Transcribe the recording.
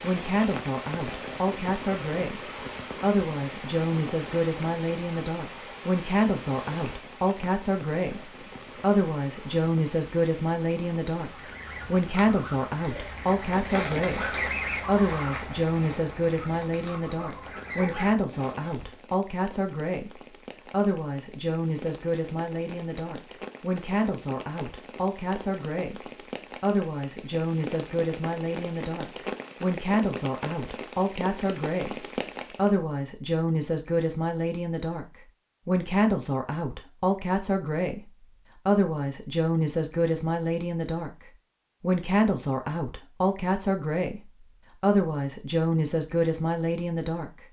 When candles are out, all cats are grey. Otherwise, Joan is as good as my lady in the dark. When candles are out, all cats are grey. Otherwise, Joan is as good as my lady in the dark. When candles are out, all cats are grey. Otherwise, Joan is as good as my lady in the dark. When candles are out, all cats are grey. Otherwise, Joan is as good as my lady in the dark. When candles are out, all cats are grey. Otherwise, Joan is as good as my lady in the dark. When candles are out, all cats are grey. Otherwise, Joan is as good as my lady in the dark. When candles are out, all cats are grey. Otherwise, Joan is as good as my lady in the dark. When candles are out, all cats are grey. Otherwise, Joan is as good as my lady in the dark.